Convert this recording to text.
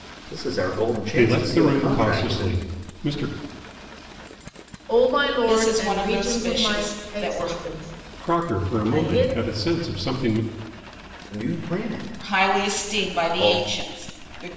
This is our golden chance. Okay, let's the room cautiously. Mr. Oh my lord, this is one of those fishes that were... Crocker, for a moment, had a sense of something... New planet. Highly esteemed by the ancients.